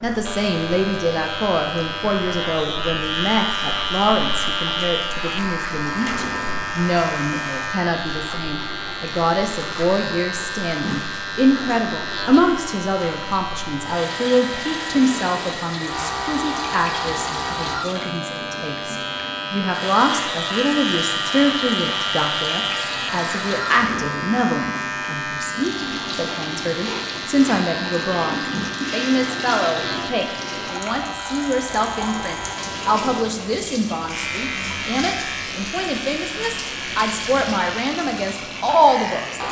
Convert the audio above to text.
Not the same Lady Delacour whom 4 years ago, when we met at Florence, you compared to the Venus de Medici. No, no, cannot be the same. A goddess of 4 years' standing. Incredible! Amongst his other accomplishments, our hero piqued himself upon the exquisite accuracy of his organs of taste. You have lost a little of your satirical wit, Dr. X, as of your active benevolence. I perceive, said Clarence Hervey, since I met you abroad. Famous fellow! Hey, want to see yourself in print. I'll publish this in Bond Street. Damn it, in point of famousness, I'd sport my random against all the books.